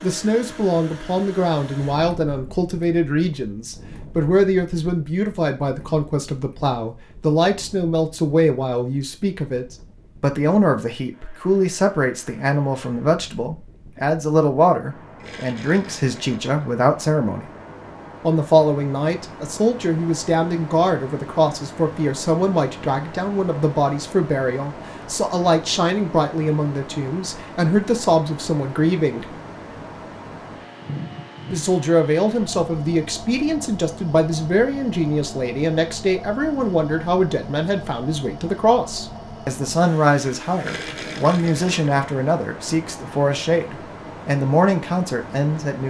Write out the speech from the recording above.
The snows belong upon the ground in wild and uncultivated regions, but where the earth has been beautified by the conquest of the plow, the light snow melts away while you speak of it. But the owner of the heap coolly separates the animal from the vegetable, adds a little water, and drinks his chicha without ceremony. On the following night, a soldier who was standing guard over the crosses for fear someone might drag down one of the bodies for burial, saw a light shining brightly among the tombs, and heard the sobs of someone grieving. The soldier availed himself of the expedient suggested by this very ingenious lady, and next day everyone wondered how a dead man had found his way to the cross. As the sun rises higher, one musician after another seeks the forest shade, and the morning concert ends at noon.